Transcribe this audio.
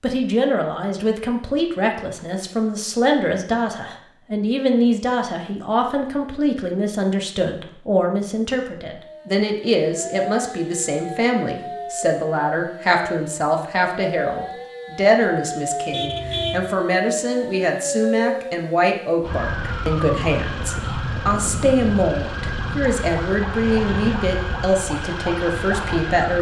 But he generalized with complete recklessness from the slenderest data, and even these data he often completely misunderstood or misinterpreted. "Then it must be the same family," said the latter, half to himself, half to Harold. "Dead earnest, Miss King, and for medicine we had sumac and white oak bark in good hands. Stay a moment. Here is Edward bringing wee bit Elsie to take her first peep at her